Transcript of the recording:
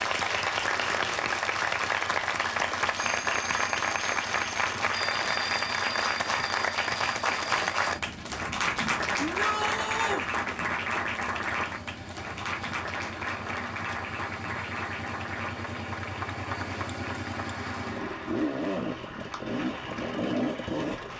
(no speech)